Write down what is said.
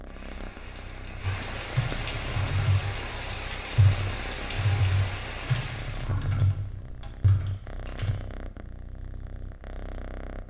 (no speech)